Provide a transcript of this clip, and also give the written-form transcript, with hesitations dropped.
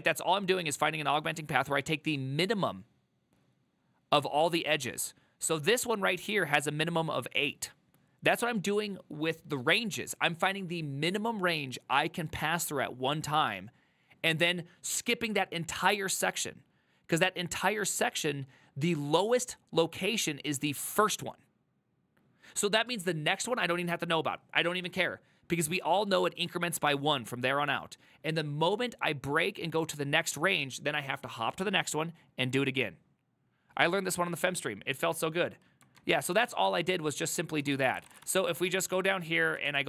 That's all I'm doing is finding an augmenting path where I take the minimum of all the edges. So this one right here has a minimum of 8. That's what I'm doing with the ranges. I'm finding the minimum range I can pass through at one time and then skipping that entire section. Because that entire section, the lowest location is the first one. So that means the next one I don't even have to know about. I don't even care. Because we all know it increments by 1 from there on out. And the moment I break and go to the next range, then I have to hop to the next one and do it again. I learned this one on the FemStream. It felt so good. Yeah, so that's all I did was just simply do that. So if we just go down here and I go